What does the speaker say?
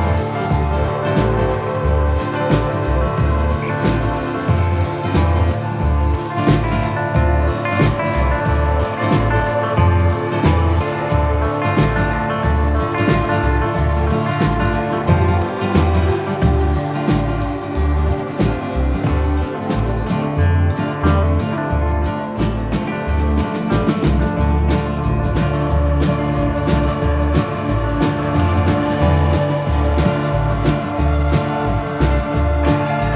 (no speech)